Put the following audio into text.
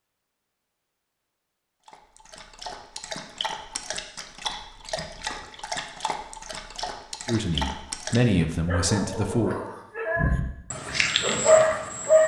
Many of them were sent to the fort.